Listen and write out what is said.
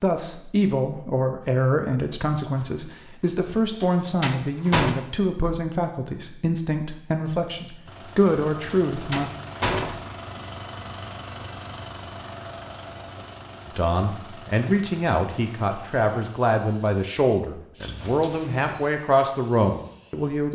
Thus, evil, or error and its consequences, is the first-born son of the union of two opposing faculties, instinct and reflection. Good or truth must... Don, and reaching out, he caught Travers Gladwin by the shoulder and whirled him halfway across the room. It will yield